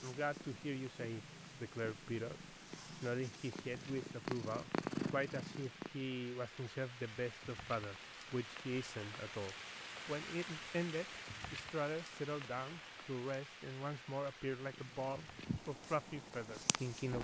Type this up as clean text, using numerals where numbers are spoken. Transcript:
I'm glad to hear you say it, declared Peter, nodding his head with approval, quite as if he was himself the best of fathers, which he isn't at all. When it ended, Strutter settled down to rest and once more appeared like a ball of fluffy feathers, thinking of